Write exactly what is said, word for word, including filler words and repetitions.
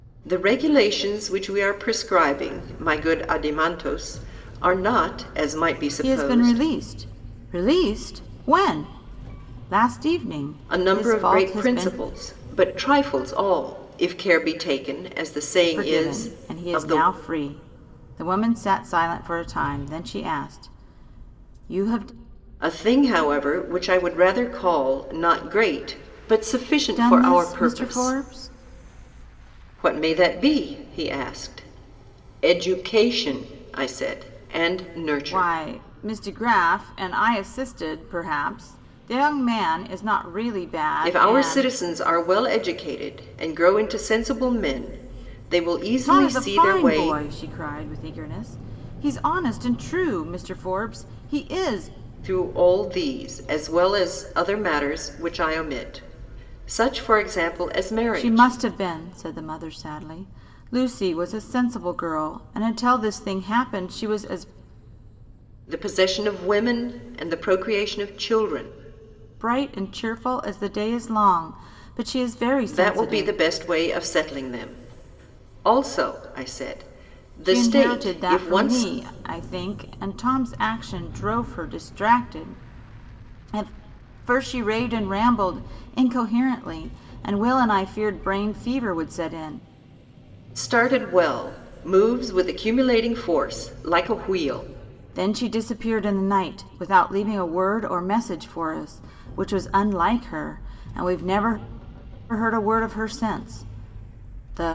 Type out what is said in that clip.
The regulations which we are prescribing, my good Adimantos, are not, as might be supposed... He has been released. Released? When? Last evening. A number of great principles, been... but trifles all, if care be taken, as the saying Forgiven, is... and he is the... now free. The woman sat silent for a time, then she asked, You have... A thing, however, which I would rather call, not great, but sufficient Done for this, our purpose. Mister Forbes? What may that be? He asked. Education, I said, and nurture. Why, Miss de Graaf and I assisted, perhaps. The young man is not really bad. If our and... citizens are well educated and grow into sensible men, they will easily see their way... He's a fine boy, she cried with eagerness. He's honest and true, Mister Forbes. He is... Through all these, as well as other matters which I omit. Such, for example, as marriage. She must have been, said the mother sadly. Lucy was a sensible girl, and until this thing happened, she was as... The possession of women and the procreation of children. Bright and cheerful as the day is long, but she is very sensitive. That will be the best way of settling them. Also, I said, the she state, inherited that if from once... me, I think, and Tom's action drove her distracted. At first she raved and rambled incoherently, and Will and I feared brain fever would set in. Started well, moves with accumulating force, like a wheel. Then she disappeared in the night, without leaving a word or message for us, which was unlike her, and we've never heard a word of her since.